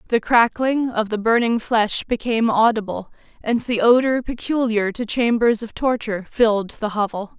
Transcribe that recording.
The crackling of the burning flesh became audible, and the odor peculiar to chambers of torture filled the hovel.